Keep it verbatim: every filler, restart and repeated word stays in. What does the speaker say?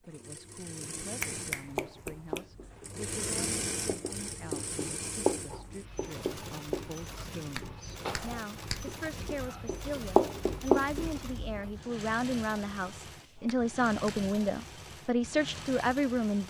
But it was cool and pleasant down in the spring house, with the water pouring out from the ceaseless drip drip on the cold stones. Now, his first care was for Celia, and rising into the air, he flew round and round the house until he saw an open window. But he searched through every room in